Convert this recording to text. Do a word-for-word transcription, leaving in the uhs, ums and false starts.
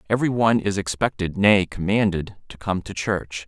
Everyone is expected, nay, commanded, to come to church.